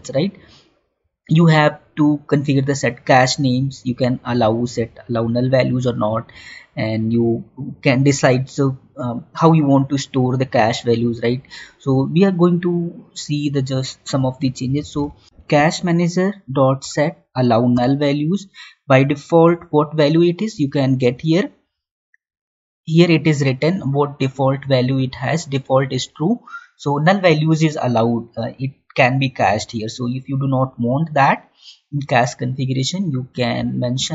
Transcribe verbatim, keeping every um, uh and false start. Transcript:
right? You have to configure the set cache names. You can allow set allow null values or not, and you can decide so um, how you want to store the cache values, right? So we are going to see the just some of the changes. So cache manager dot set allow null values, by default what value it is you can get here. Here it is written what default value it has. Default is true, so null values is allowed. Uh, it can be cached here. So if you do not want that in cache configuration, you can mention